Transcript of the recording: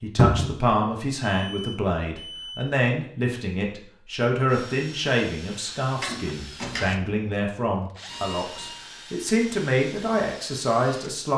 He touched the palm of his hand with the blade, and then, lifting it, showed her a thin shaving of scarf skin dangling therefrom. "Horrocks, it seemed to me that I exercised a slight